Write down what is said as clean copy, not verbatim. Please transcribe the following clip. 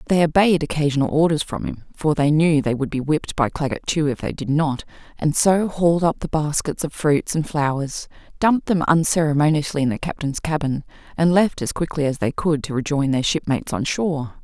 They obeyed occasional orders from him, for they knew they would be whipped by Claggett Chew if they did not, and so hauled up the baskets of fruits and flowers, dumped them unceremoniously in the captain's cabin, and left as quickly as they could to rejoin their shipmates on shore.